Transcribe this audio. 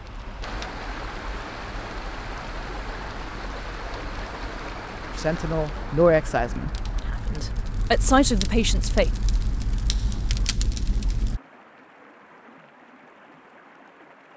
Sentinel, no exciseman. And at sight of the patient's face...